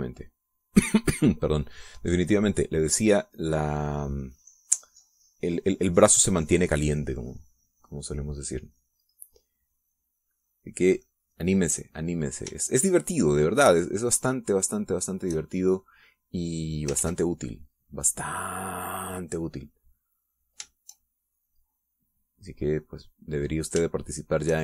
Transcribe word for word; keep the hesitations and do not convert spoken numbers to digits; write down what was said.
Perdón, definitivamente, le decía, la el, el, el brazo se mantiene caliente, como, como solemos decir. Así que anímense, anímense. Es, es divertido, de verdad, es, es bastante, bastante, bastante divertido y bastante útil. Bastante útil. Así que, pues, debería usted de participar ya